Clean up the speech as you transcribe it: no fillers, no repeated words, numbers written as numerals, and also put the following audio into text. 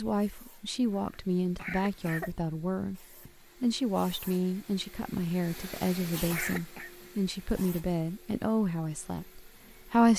wife, she walked me into the backyard without a word. Then she washed me, and she cut my hair to the edge of the basin, and she put me to bed, and oh, how I slept. How I